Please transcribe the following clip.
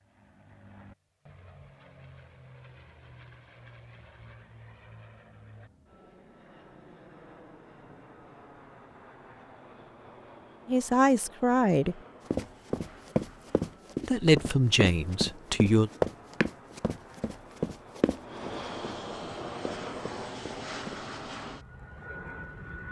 His eyes cried. That led from James to your...